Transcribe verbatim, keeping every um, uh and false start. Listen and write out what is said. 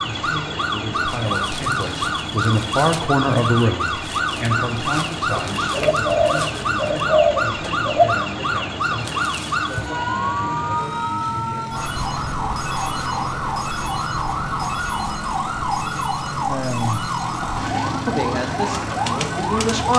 A pile of pamphlets was in the far corner of the room, and from time to time, um, this